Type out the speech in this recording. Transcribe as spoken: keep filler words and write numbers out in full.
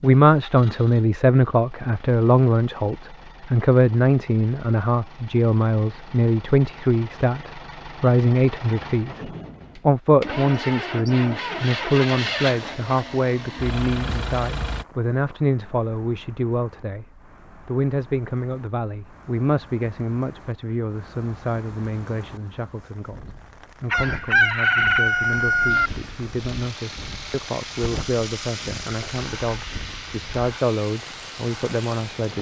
We marched on till nearly seven o'clock after a long lunch halt, and covered nineteen and a half geomiles, nearly twenty-three stat, rising eight hundred feet. On foot one sinks to the knees, and is pulling on sledge to halfway between knee and thigh. With an afternoon to follow, we should do well today. The wind has been coming up the valley. We must be getting a much better view of the southern side of the main glacier than Shackleton got, and consequently have observed a number of peaks which we did not notice. At two o'clock we were clear of the pressure, and I camped the dogs, discharged our loads, and we put them on our sledges.